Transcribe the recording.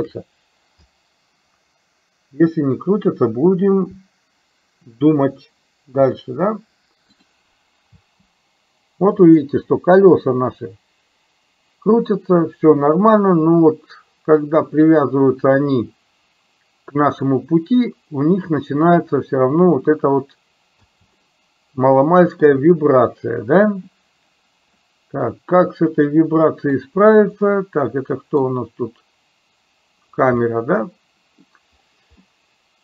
Если не крутятся, будем думать дальше, да? Вот увидите, что колеса наши крутятся, все нормально, но вот когда привязываются они к нашему пути, у них начинается все равно вот эта вот маломальская вибрация, да? Так, как с этой вибрацией справиться? Так, это кто у нас тут? Камера, да?